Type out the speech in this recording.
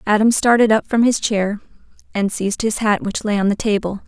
Adam started up from his chair and seized his hat, which lay on the table.